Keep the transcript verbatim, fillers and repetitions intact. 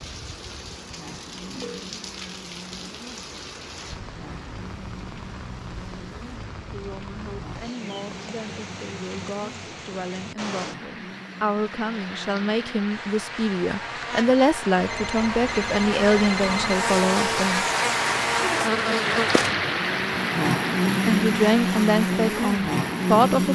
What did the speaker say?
We won't hope any more than if they were gods dwelling in Rockville. Our coming shall make him the speedier, and the less like to turn back if any alien bane shall follow us then. And we drank and then spake on, thought of